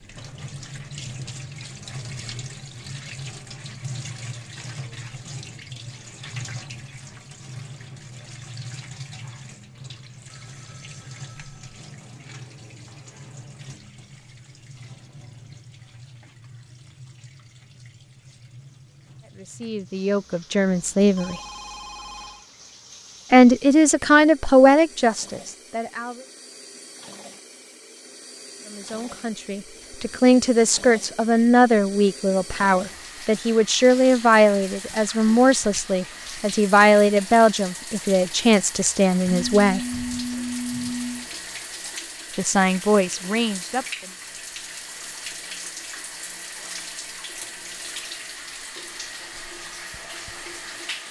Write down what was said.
Received the yoke of German slavery. And it is a kind of poetic justice that Albert from his own country to cling to the skirts of another weak little power that he would surely have violated as remorselessly as he violated Belgium if it had chanced to stand in his way. The sighing voice ranged up the